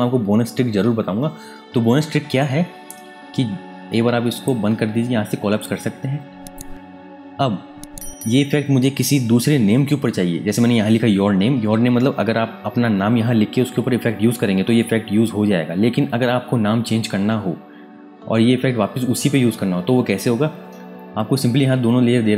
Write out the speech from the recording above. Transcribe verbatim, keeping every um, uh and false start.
आपको bonus trick ज़रूर बताऊंगा। तो बोनस ट्रिक क्या है कि एक बार आप इसको बंद कर दीजिए, यहाँ से कोलैप्स कर सकते हैं। अब ये इफेक्ट मुझे किसी दूसरे नेम के ऊपर चाहिए, जैसे मैंने यहाँ लिखा योर नेम। योर नेम मतलब अगर आप अपना नाम यहाँ लिख के उसके ऊपर इफेक्ट यूज़ करेंगे तो ये इफेक्ट यूज़ हो जाएगा। लेकिन अगर आपको नाम चेंज करना हो और ये इफेक्ट वापस उसी पे यूज़ करना हो तो वो कैसे होगा? आपको सिंपली यहाँ दोनों लेयर दे